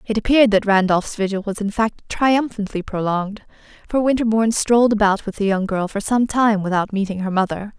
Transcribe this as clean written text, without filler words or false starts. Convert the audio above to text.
It appeared that Randolph's vigil was in fact triumphantly prolonged, for Winterbourne strolled about with the young girl for some time without meeting her mother,